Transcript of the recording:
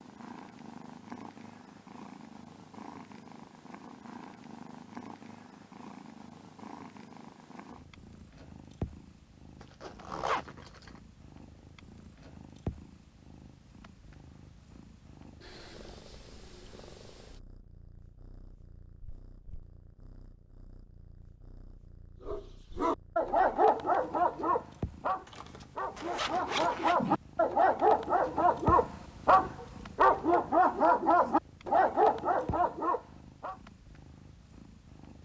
(no speech)